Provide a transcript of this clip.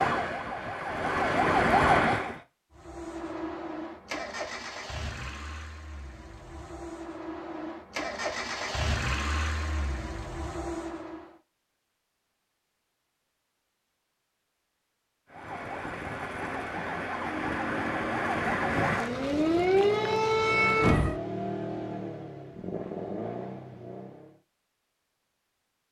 (no speech)